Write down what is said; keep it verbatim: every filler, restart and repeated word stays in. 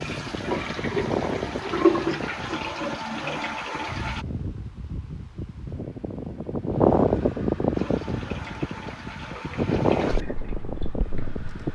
(no speech)